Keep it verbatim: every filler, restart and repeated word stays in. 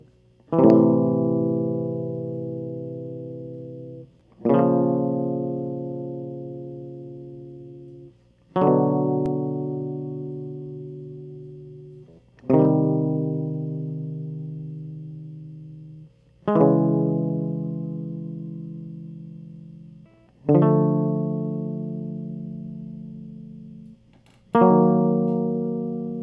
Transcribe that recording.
(no speech)